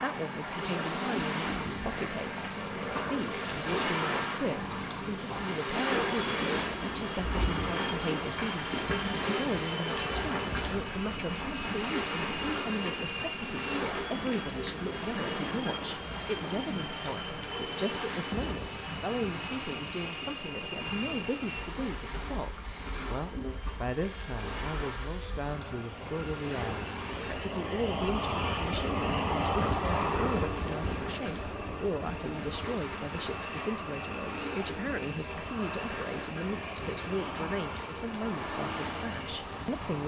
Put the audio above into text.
that almost became entirely a useful pocket case. These, with which we were equipped, consisted of a pair of briefs, each a separate and self-contained receiving set. Nor was it a matter of strength, for it was a matter of absolute and pre-eminent necessity that everybody should look well at his watch. It was evident, however, that just at this moment the fellow in the steeple was doing something that he had no business to do with the clock. Well, by this time I was most down to the foot of the island. Practically all of the instruments and machinery had been twisted out of all recognisable shape, or utterly destroyed by the ship's disintegrator rays, which apparently had continued to operate in the midst of its warped remains for some moments after the crash. Nothing